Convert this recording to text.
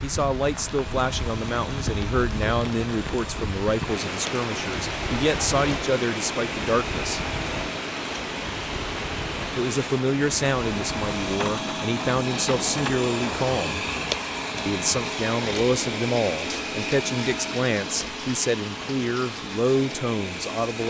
He saw lights still flashing on the mountains, and he heard now and then reports from the rifles of the skirmishers, who yet sought each other despite the darkness. It was a familiar sound in this mighty war, and he found himself singularly calm. He had sunk down the lowest of them all, and catching Dick's glance, he said in clear, low tones audible